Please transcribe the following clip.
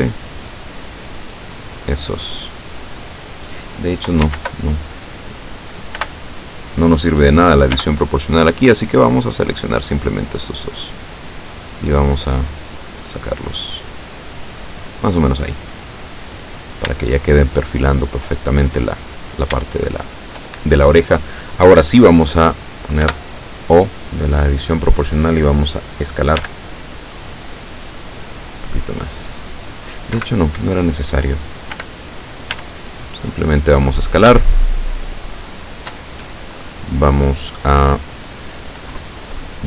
esos. De hecho no nos sirve de nada la adición proporcional aquí, así que vamos a seleccionar simplemente estos dos y vamos a sacarlos más o menos ahí, para que ya queden perfilando perfectamente la parte de la oreja. Ahora sí vamos a poner O de la adición proporcional y vamos a escalar un poquito más. De hecho no era necesario, simplemente vamos a escalar. Vamos a